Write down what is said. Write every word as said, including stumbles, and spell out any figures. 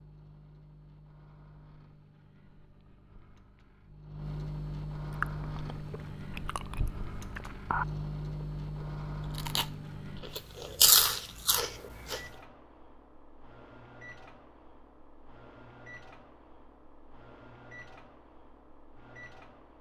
(no speech)